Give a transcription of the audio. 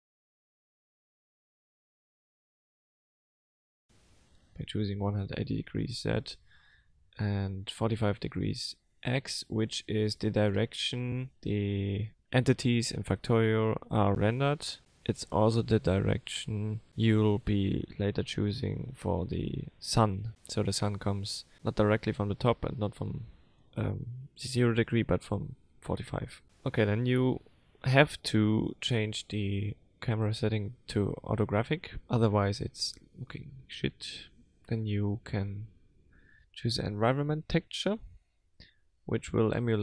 by choosing 180 degrees Z and 45 degrees X, which is the direction the entities in Factorio are rendered. It's also the direction you'll be later choosing for the sun. So the sun comes not directly from the top and not from 0 degree, but from 45. Okay, then you have to change the camera setting to orthographic, otherwise it's looking shit. Then you can choose environment texture, which will emulate